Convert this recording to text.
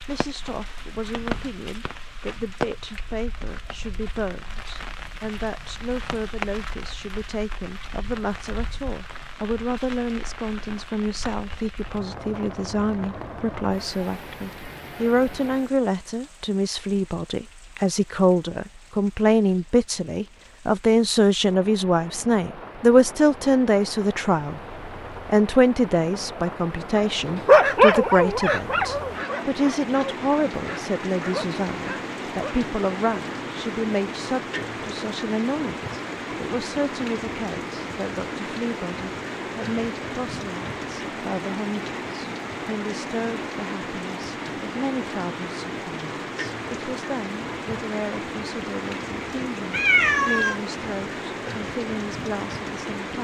Mrs. Toff was of opinion that the bit of paper should be burnt, and that no further notice should be taken of the matter at all. I would rather learn its contents from yourself, if you positively desire me, replied Sir Ratcliffe. He wrote an angry letter to Miss Fleabody, as he called her, complaining bitterly of the insertion of his wife's name. There were still 10 days to the trial, and 20 days, by computation, to the great event. But is it not horrible, said Lady Susanna, that people of rank should be made subject to such an annoyance? It was certainly the case that Dr. Fleabody had made proselytes by the hundreds, and disturbed the happiness of many thousands of families. It was then, with an air of considerable confusion, clearing his throat and filling his glass at the same time,